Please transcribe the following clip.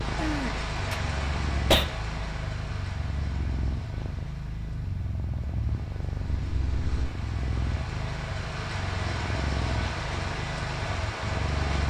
(no speech)